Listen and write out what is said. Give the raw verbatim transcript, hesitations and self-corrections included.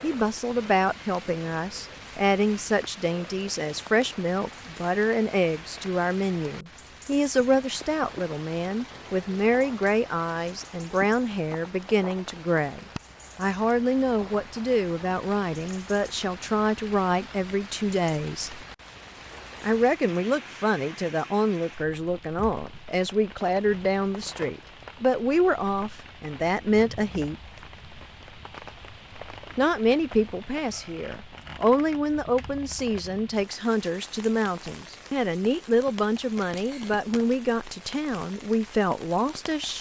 He bustled about helping us, adding such dainties as fresh milk, butter, and eggs to our menu. He is a rather stout little man, with merry gray eyes and brown hair beginning to gray. I hardly know what to do about writing, but shall try to write every two days. I reckon we looked funny to the onlookers looking on as we clattered down the street, but we were off, and that meant a heap. Not many people pass here, only when the open season takes hunters to the mountains. We had a neat little bunch of money, but when we got to town, we felt lost as